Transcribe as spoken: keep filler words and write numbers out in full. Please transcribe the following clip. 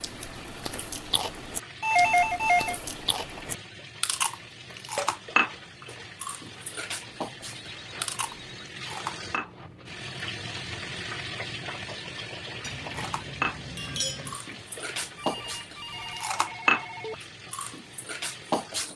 (no speech)